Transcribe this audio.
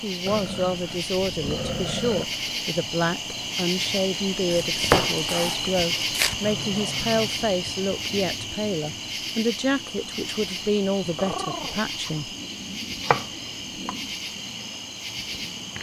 He was rather disorderly, to be sure, with a black, unshaven beard of several days' growth, making his pale face look yet paler, and a jacket which would have been all the better for patching.